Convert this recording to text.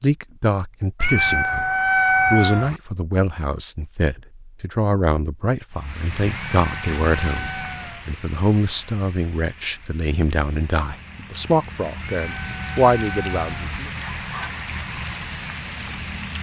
bleak, dark, and piercing color. It was a night for the well-housed and fed to draw around the bright fire and thank God they were at home, and for the homeless, starving wretch to lay him down and die. The smock frog, and why do you get around him?